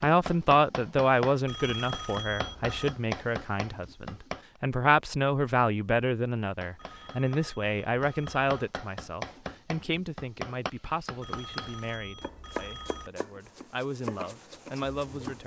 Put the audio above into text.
I often thought that though I wasn't good enough for her, I should make her a kind husband, and perhaps know her value better than another, and in this way I reconciled it to myself, and came to think it might be possible that we should be married. "Ay," said Edward, "I was in love, and my love was returned.